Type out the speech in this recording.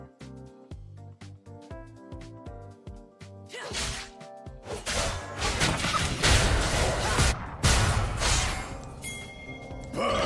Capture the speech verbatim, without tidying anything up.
(no speech)